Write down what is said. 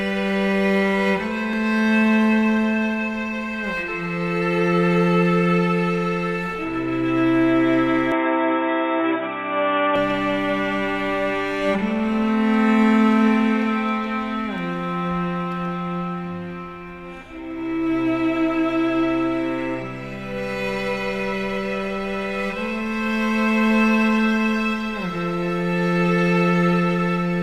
(no speech)